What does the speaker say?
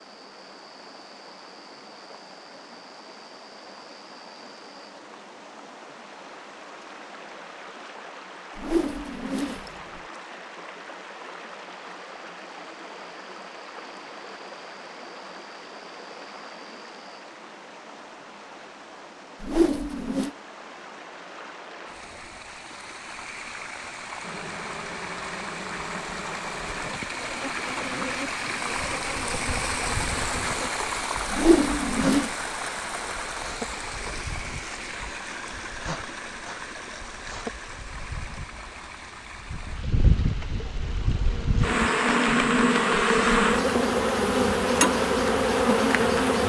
(no speech)